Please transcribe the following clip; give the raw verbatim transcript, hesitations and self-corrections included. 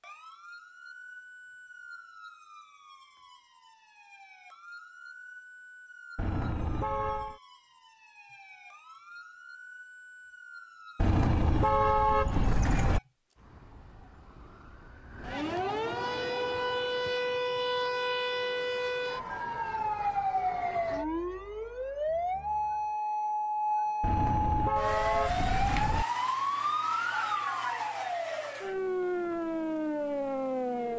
(no speech)